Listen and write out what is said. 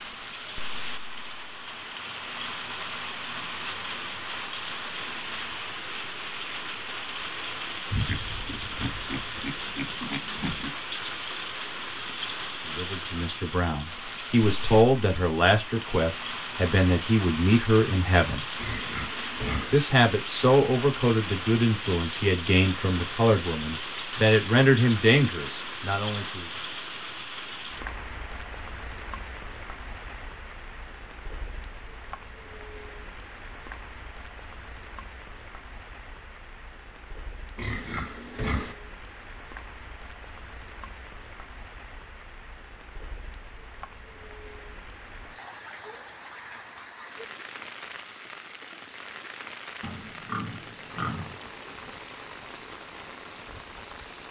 To Mr. Brown. He was told that her last request had been that he would meet her in heaven. This habit so overcoated the good influence he had gained from the colored woman that it rendered him dangerous, not only to...